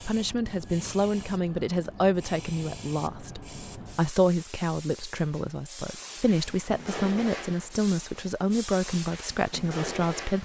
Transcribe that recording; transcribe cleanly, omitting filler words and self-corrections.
Punishment has been slow in coming, but it has overtaken you at last. I saw his coward lips tremble as I spoke. Finished, we sat for some minutes in a stillness which was only broken by the scratching of Lestrade's pencil